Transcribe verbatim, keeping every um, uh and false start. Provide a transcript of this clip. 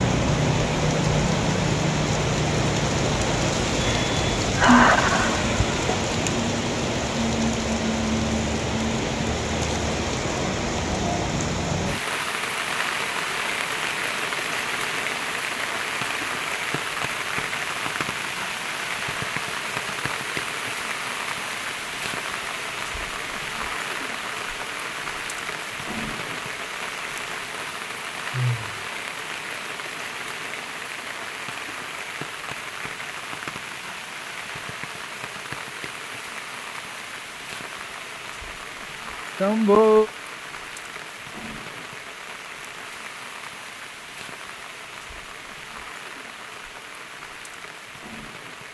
Jumbo.